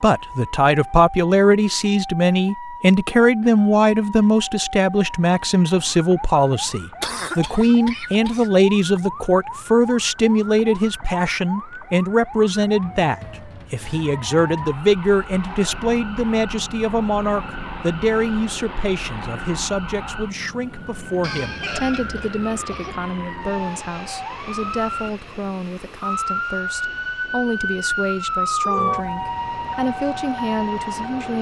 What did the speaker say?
But the tide of popularity seized many and carried them wide of the most established maxims of civil policy. The Queen and the ladies of the court further stimulated his passion and represented that, if he exerted the vigor and displayed the majesty of a monarch, the daring usurpations of his subjects would shrink before him. Tended to the domestic economy of Berwin's house was a deaf old crone with a constant thirst, only to be assuaged by strong drink, and a filching hand which was usually